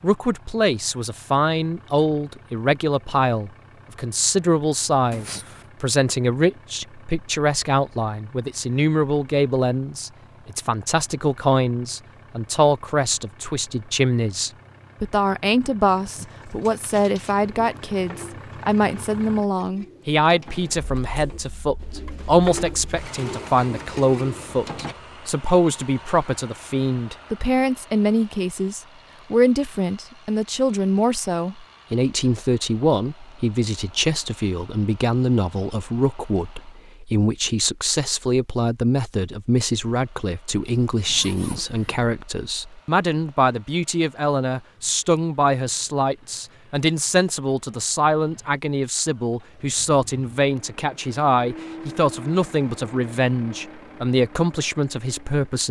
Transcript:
Rookwood Place was a fine, old, irregular pile of considerable size, presenting a rich, picturesque outline with its innumerable gable ends, its fantastical coigns, and tall crest of twisted chimneys. But thar ain't a boss, but what said if I'd got kids, I might send them along. He eyed Peter from head to foot, almost expecting to find the cloven foot, supposed to be proper to the fiend. The parents, in many cases, were indifferent, and the children more so. In 1831, he visited Chesterfield and began the novel of Rookwood, in which he successfully applied the method of Mrs. Radcliffe to English scenes and characters. Maddened by the beauty of Eleanor, stung by her slights, and insensible to the silent agony of Sybil, who sought in vain to catch his eye, he thought of nothing but of revenge, and the accomplishment of his purposes.